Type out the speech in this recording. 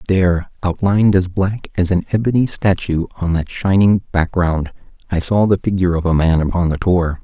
There, outlined as black as an ebony statue on that shining background, I saw the figure of a man upon the tor.